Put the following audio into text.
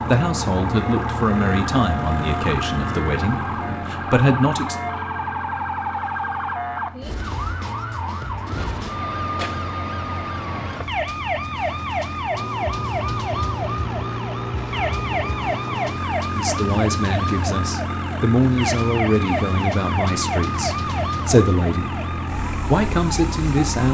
The household had looked for a merry time on the occasion of the wedding, but had not As the wise man gives us, the mourners are already going about my streets, said the lady. Why comes it in this hour?